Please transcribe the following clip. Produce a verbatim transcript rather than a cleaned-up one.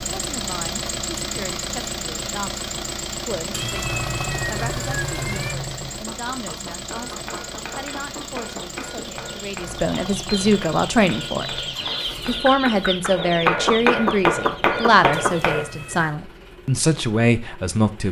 Crossing the line, he secured exceptionally advanced wood and representative movements in the Domino's Mount Johnson, had he not unfortunately dislocated the radius bone of his bazooka while training for it. The former had been so very cheery and breezy, the latter so dazed and silent. In such a way as not to